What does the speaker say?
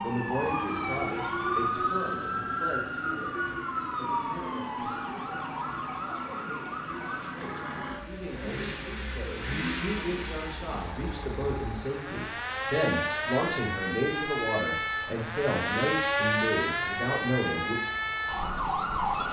When the Voyagers saw this, they turned and fled seawards, but the cannibals pursued them. Eating only 3 stones, Big John Shaw reached the boat in safety. Then, launching her, made for the water and sailed nights and days without knowing